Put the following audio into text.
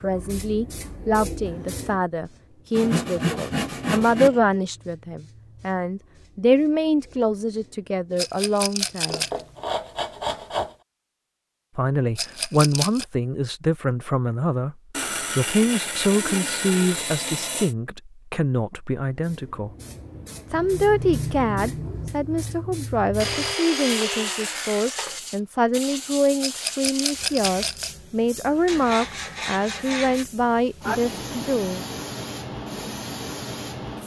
Presently, Loveday, the father, came with her. The mother vanished with him, and they remained closeted together a long time. Finally, when one thing is different from another, the things so conceived as distinct cannot be identical. "Some dirty cad," said Mr. Hoopdriver, proceeding with his discourse, and suddenly growing extremely fierce, made a remark as we went by this door.